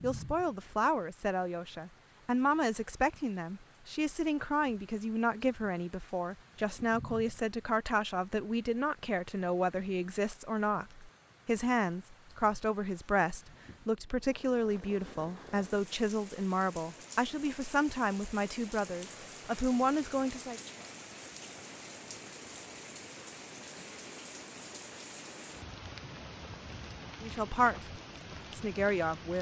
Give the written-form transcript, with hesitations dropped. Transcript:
"You'll spoil the flowers," said Alyosha, "and Mamma is expecting them. She is sitting crying because you would not give her any before. Just now Kolya said to Kartashov that we did not care to know whether he exists or not." His hands, crossed over his breast, looked particularly beautiful, as though chiselled in marble. "I shall be for some time with my two brothers, of whom one is going to Siberia." "We shall part." "Snegiryov will."